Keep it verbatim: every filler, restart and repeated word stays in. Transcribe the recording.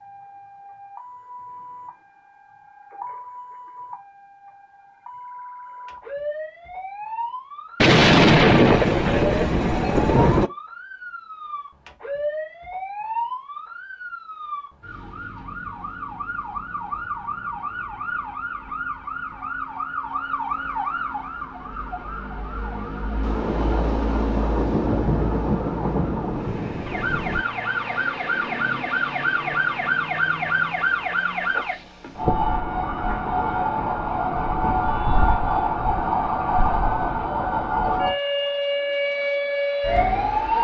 (no speech)